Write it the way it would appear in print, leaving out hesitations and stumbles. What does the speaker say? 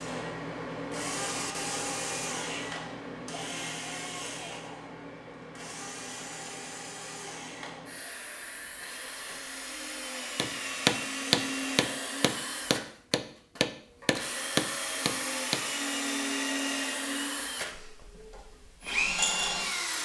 (no speech)